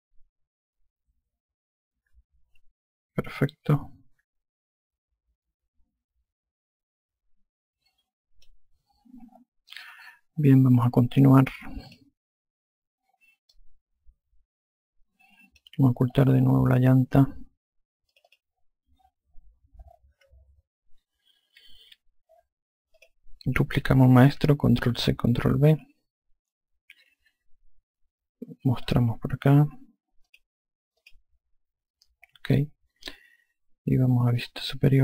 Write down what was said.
Perfecto. Bien, vamos a continuar. Vamos a ocultar de nuevo la llanta. Duplicamos maestro, control C, control V. Mostramos por acá. Ok. Y vamos a vista superior.